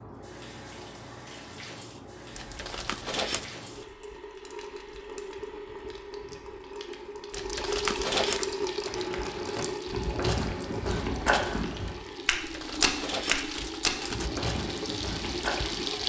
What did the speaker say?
(no speech)